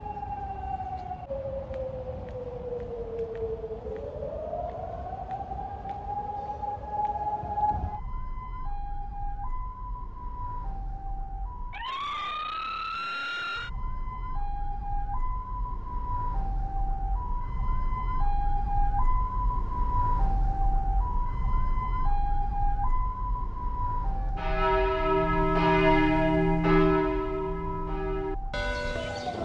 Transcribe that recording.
(no speech)